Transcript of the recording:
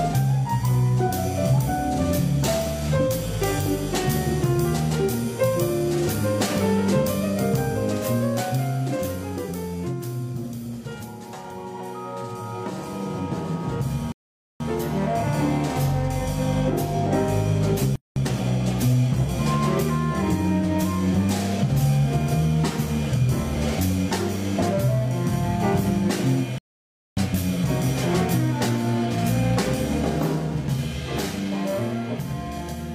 (no speech)